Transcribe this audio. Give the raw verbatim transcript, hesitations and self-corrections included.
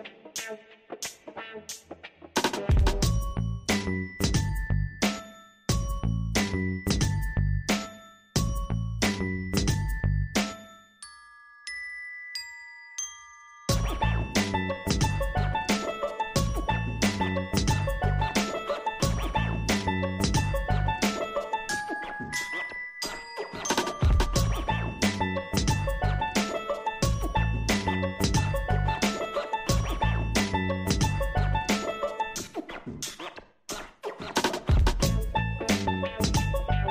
(no speech)